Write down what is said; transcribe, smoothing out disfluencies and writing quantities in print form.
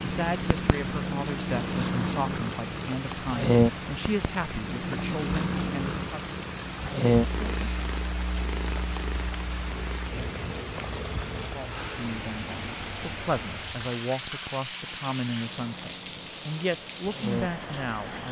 The sad history of her father's death has been softened by the hand of time, and she is happy with her children and with custody. The waltz in November was pleasant as I walked across the common in the sunset, and yet, looking back now, I